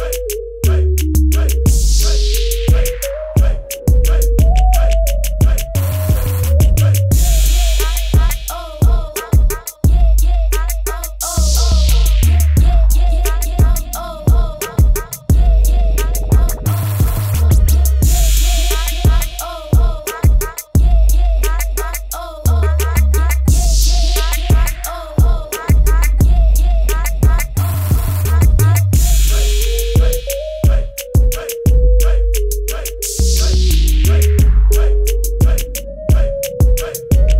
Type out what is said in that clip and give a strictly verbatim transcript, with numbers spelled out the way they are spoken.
Hey!